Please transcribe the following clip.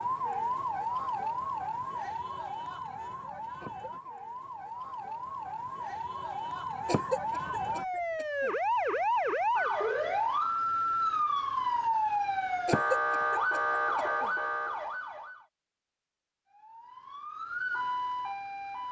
(no speech)